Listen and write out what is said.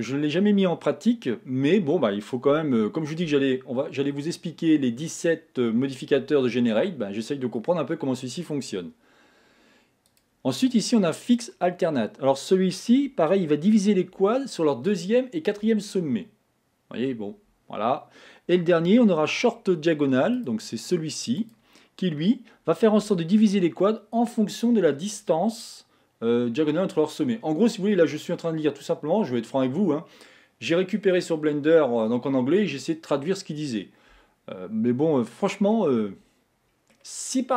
Je ne l'ai jamais mis en pratique, mais bon, bah, il faut quand même, comme je vous dis que j'allais vous expliquer les 17 modificateurs de Generate, bah, j'essaye de comprendre un peu comment ceci fonctionne. Ensuite, ici, on a Fix Alternate. Alors celui-ci, pareil, il va diviser les quads sur leur 2e et 4e sommet. Vous voyez, bon, voilà. Et le dernier, on aura Short Diagonal, donc c'est celui-ci, qui lui, va faire en sorte de diviser les quads en fonction de la distance diagonale entre leurs sommets. En gros, si vous voulez, là je suis en train de lire tout simplement, je vais être franc avec vous, hein, j'ai récupéré sur Blender, donc en anglais, et j'ai essayé de traduire ce qu'il disait. Mais bon, franchement, si par